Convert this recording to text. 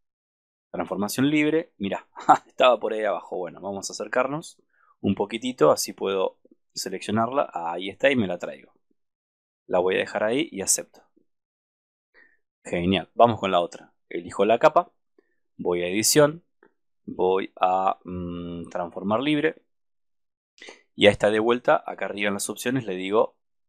Transformación libre. Mirá, estaba por ahí abajo. Bueno, vamos a acercarnos un poquitito. Así puedo seleccionarla. Ahí está y me la traigo. La voy a dejar ahí y acepto. Genial. Vamos con la otra. Elijo la capa. Voy a edición. Voy a transformar libre. Y a esta de vuelta, acá arriba en las opciones le digo